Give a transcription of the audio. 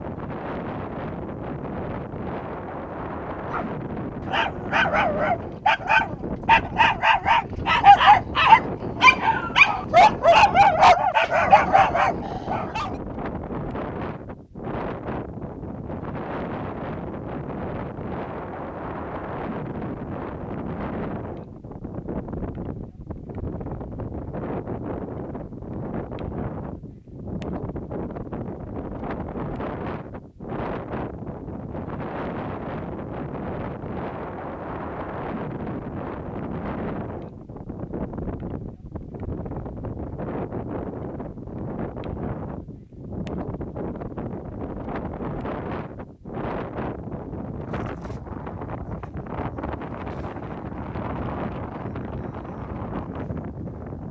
(no speech)